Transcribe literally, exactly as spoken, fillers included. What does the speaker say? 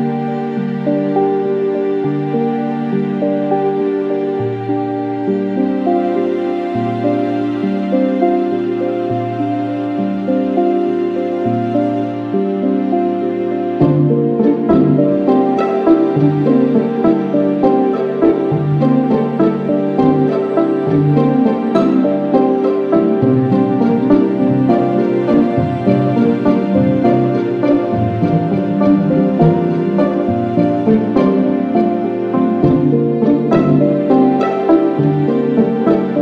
(no speech)